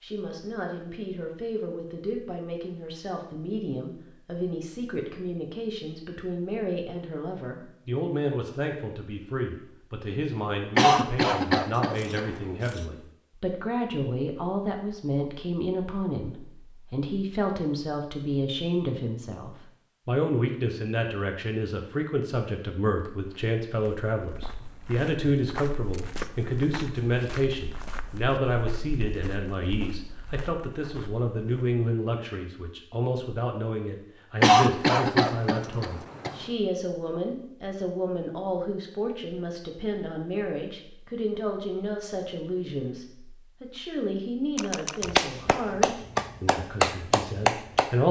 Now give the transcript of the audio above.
She must not impede her favour with the Duke by making herself the medium of any secret communications between Mary and her lover. The old man was thankful to be free, but to his mind emancipation had not made everything heavenly. But gradually all that was meant came in upon him, and he felt himself to be ashamed of himself. My own weakness in that direction is a frequent subject of mirth with chance fellow travelers. The attitude is comfortable and conducive to meditation, and now that I was seated and at my ease, I felt that this was one of the New England luxuries which, almost without knowing it, I have missed ever since I left home. She as a woman all whose fortune must depend on marriage, could indulge in no such illusions. But surely he need not have been so hard. In that country, he said, and all